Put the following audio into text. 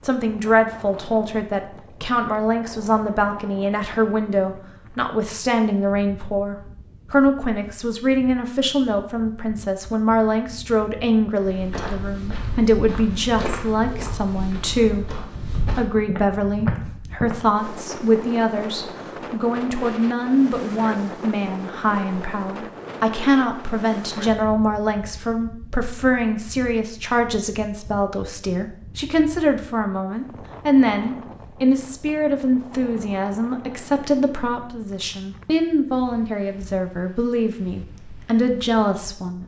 Something dreadful told her that Count Marlanx was on the balcony and at her window, notwithstanding the rain-pour. Colonel Quinnox was reading an official note from the princess when Marlanx strode angrily into the room. "And it would be just like someone, too," agreed Beverly, her thoughts, with the others, going toward none but one man high in power. "I cannot prevent General Marlanx from preferring serious charges against Baldos, dear." She considered for a moment, and then, in a spirit of enthusiasm, accepted the proposition. "An involuntary observer, believe me, and a jealous one.